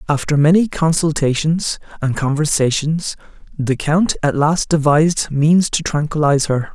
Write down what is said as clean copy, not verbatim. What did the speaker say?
After many consultations and conversations, the Count at last devised means to tranquilize her.